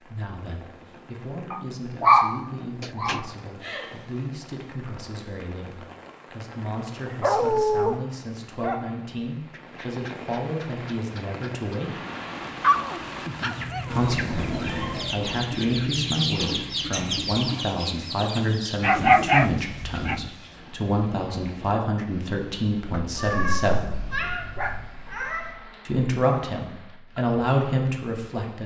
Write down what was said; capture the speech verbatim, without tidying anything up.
Now then, if water isn't absolutely incompressible, at least it compresses very little. Does the monster have slept soundly since twelve nineteen? Does it follow that he is never to wake? Consequently, I would have to increase my weight from one thousand five hundred seventy-two metric tons to one thousand five hundred thirteen point seven seven to interrupt him and allow him to reflect